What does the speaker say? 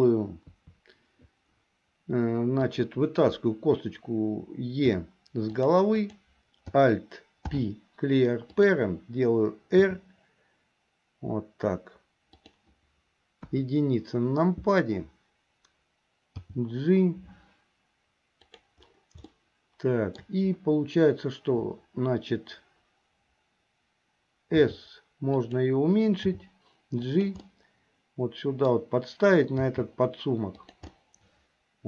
Значит, вытаскиваю косточку Е с головы, Alt-P, Clear Parent, делаю R, вот так, единица на нампаде, G, так, и получается, что, значит, S можно ее уменьшить, G вот сюда вот подставить на этот подсумок.